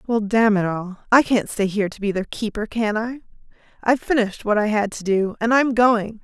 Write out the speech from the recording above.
Well, damn it all. I can't stay here to be their keeper, can I? I've finished what I had to do, and I'm going.